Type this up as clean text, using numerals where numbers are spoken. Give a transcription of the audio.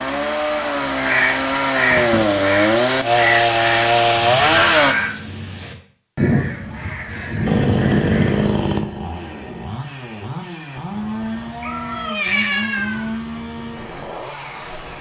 (no speech)